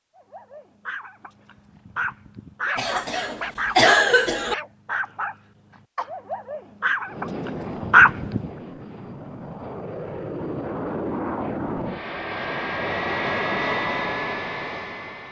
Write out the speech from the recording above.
(no speech)